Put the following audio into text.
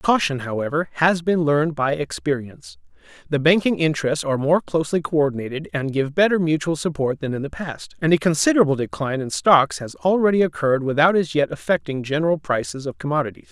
Caution, however, has been learned by experience. The banking interests are more closely coordinated and give better mutual support than in the past, and a considerable decline in stocks has already occurred without as yet affecting general prices of commodities.